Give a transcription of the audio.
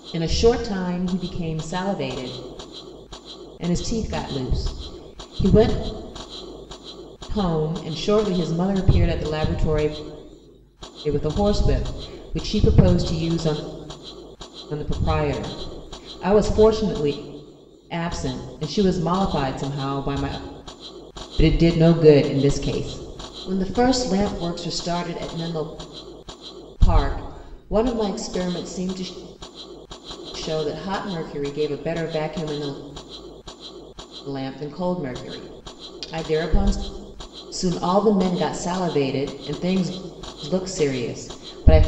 In a short time, he became salivated, and his teeth got loose. He went home, and shortly his mother appeared at the laboratory with a horsewhip, which she proposed to use on the proprietor. I was fortunately absent, and she was mollified somehow by but it did no good in this case. When the first lamp works were started at Menlo Park, one of my experiments seemed to show that hot mercury gave a better vacuum in the lamp than cold mercury. Soon all the men got salivated and things looked serious, but I